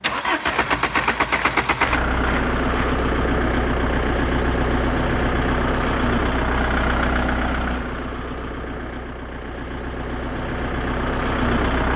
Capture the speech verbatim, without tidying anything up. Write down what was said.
(no speech)